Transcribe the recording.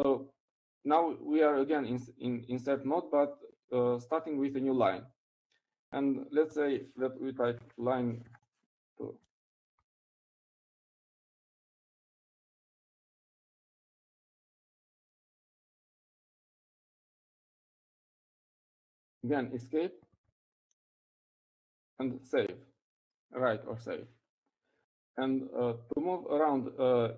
So now we are again in insert mode, but starting with a new line. And let's say that we type line 2. Again, escape and save, write or save. And to move around